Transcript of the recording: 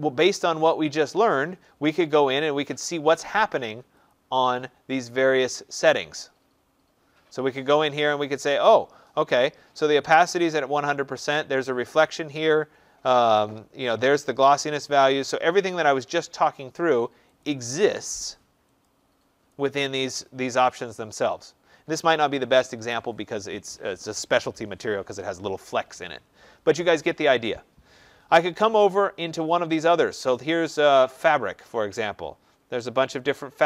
based on what we just learned, we could go in and we could see what's happening on these various settings. So we could go in here and we could say, oh, okay, so the opacity is at 100%. There's a reflection here. You know, there's the glossiness value. So everything that I was just talking through exists within these options themselves. This might not be the best example because it's a specialty material because it has little flecks in it. But you guys get the idea. I could come over into one of these others. So here's fabric, for example. There's a bunch of different